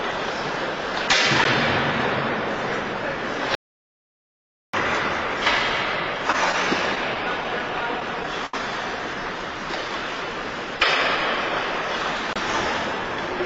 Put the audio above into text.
(no speech)